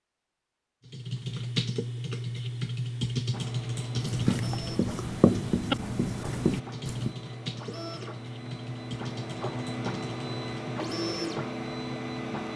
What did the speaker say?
(no speech)